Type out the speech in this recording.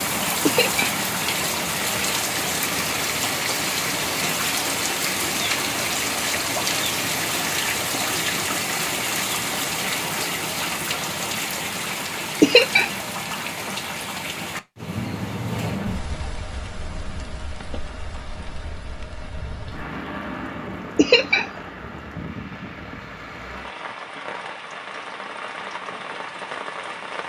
(no speech)